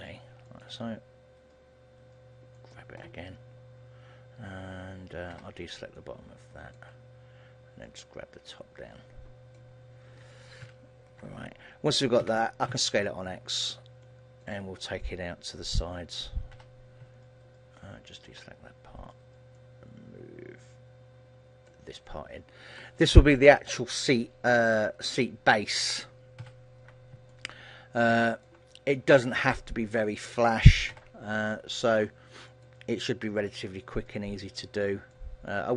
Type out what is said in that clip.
Okay, so grab it again, and I'll deselect the bottom of that, and then just grab the top down. Right, once we've got that, I can scale it on X, and we'll take it out to the sides. Just deselect that part and move this part in. This will be the actual seat base. It doesn't have to be very flash, so it should be relatively quick and easy to do.